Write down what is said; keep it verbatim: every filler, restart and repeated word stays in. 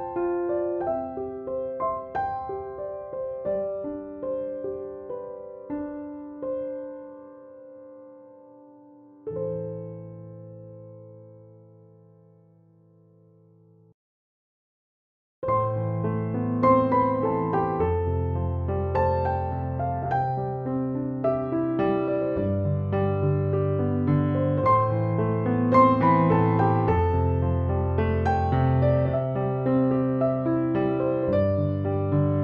(no speech)